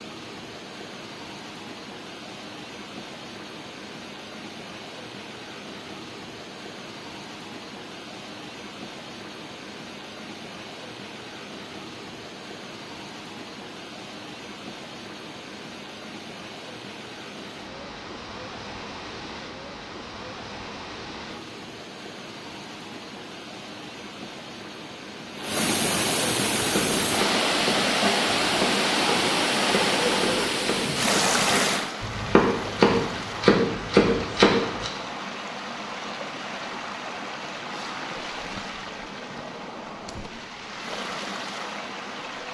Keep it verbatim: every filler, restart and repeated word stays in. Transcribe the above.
(no speech)